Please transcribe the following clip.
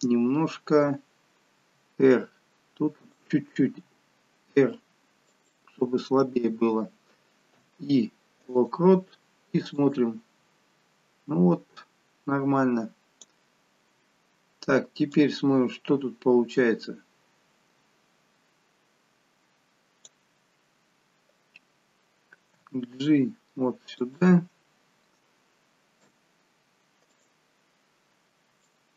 немножко R. Тут чуть-чуть R, чтобы слабее было. И локрот. И смотрим. Ну вот, нормально. Так, теперь смотрим, что тут получается. G вот сюда.